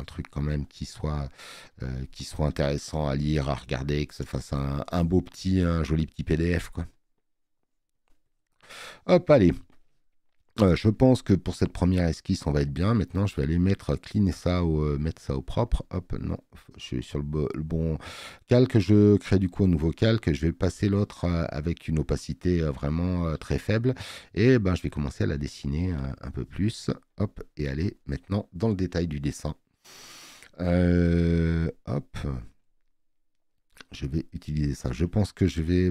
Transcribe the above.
un truc quand même qui soit intéressant à lire, à regarder, que ça fasse un joli petit PDF, quoi. Hop, allez. Je pense que pour cette première esquisse, on va être bien. Maintenant, je vais aller mettre ça au propre. Hop, non, je suis sur le bon calque. Je crée du coup un nouveau calque. Je vais passer l'autre avec une opacité vraiment très faible. Et ben, je vais commencer à la dessiner un peu plus. Hop, et aller maintenant dans le détail du dessin. Hop, je vais utiliser ça. Je pense que je vais